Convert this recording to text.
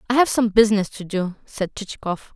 "I have some business to do," said Chichikov.